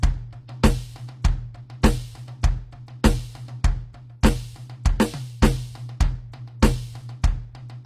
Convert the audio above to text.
(no speech)